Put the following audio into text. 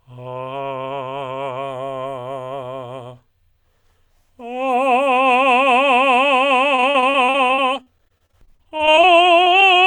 (no speech)